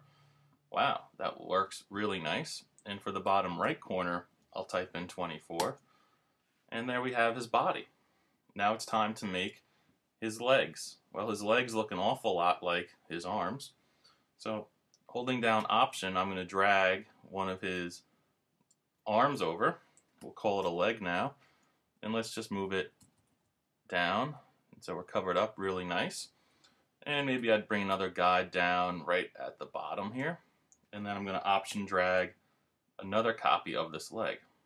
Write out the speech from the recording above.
Wow, that works really nice. And for the bottom right corner, I'll type in 24. And there we have his body. Now it's time to make his legs. Well, his legs look an awful lot like his arms. So holding down Option, I'm going to drag one of his arms over. We'll call it a leg now. And let's just move it down. So we're covered up really nice. And maybe I'd bring another guide down right at the bottom here. And then I'm going to Option drag another copy of this leg.